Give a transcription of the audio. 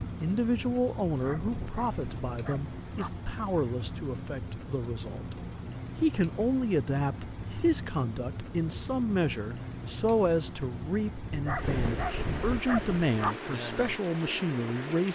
individual owner who profits by them is powerless to affect the result. He can only adapt his conduct in some measure so as to reap an advantage. Urgent demand for special machinery raises